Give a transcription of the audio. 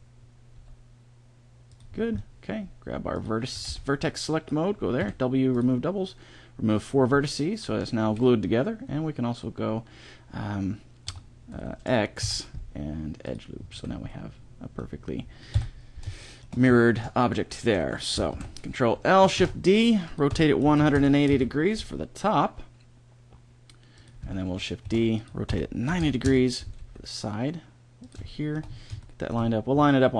Good. Okay, grab our vertex select mode, go there, W, remove doubles, remove 4 vertices, so it's now glued together, and we can also go X and edge loop. So now we have a perfectly mirrored object there. So Control L, Shift D, rotate it 180 degrees for the top, and then we'll Shift D, rotate it 90 degrees for the side over here. Get that lined up. We'll line it up